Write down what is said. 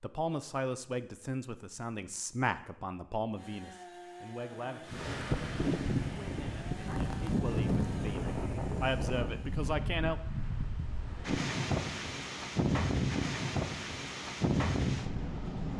The palm of Silas Wegg descends with a sounding smack upon the palm of Venus, and Wegg lavishly equally with Venus. I observe it because I can't help.